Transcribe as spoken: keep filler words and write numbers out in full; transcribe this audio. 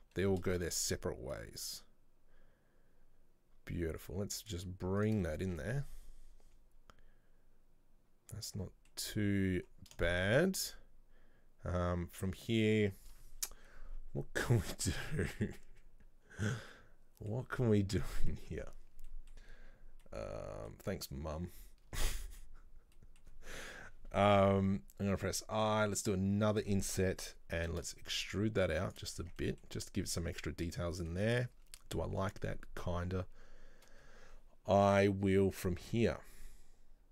They all go their separate ways. Beautiful. Let's just bring that in there. That's not too bad. Um, from here, what can we do? What can we do in here? Um, thanks, Mum. um, I'm going to press I. Let's do another inset and let's extrude that out just a bit, just to give some extra details in there. Do I like that? Kinda. I will from here.